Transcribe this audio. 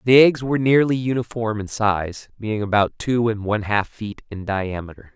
The eggs were nearly uniform in size, being about 2 1/2 feet in diameter.